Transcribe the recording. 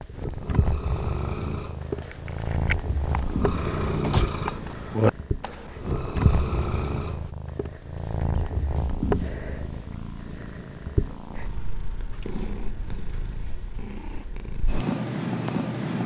What?